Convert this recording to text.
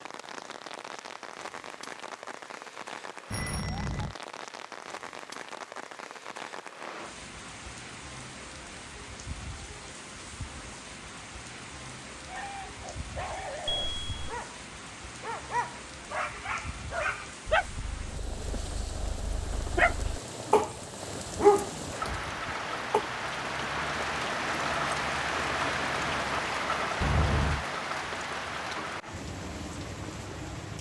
(no speech)